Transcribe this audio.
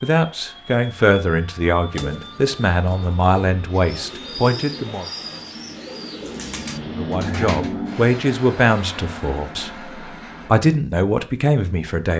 Without going further into the argument, this man on the Mile End Waste pointed the moral the one job wages were bound to force. I didn't know what became of me for a day